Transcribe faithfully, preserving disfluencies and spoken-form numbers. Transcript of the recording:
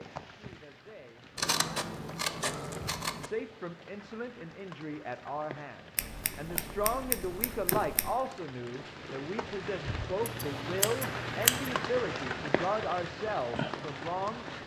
Safe from insolence and injury at our hands. And the strong and the weak alike also knew that we possessed both the will and the ability to guard ourselves from wrong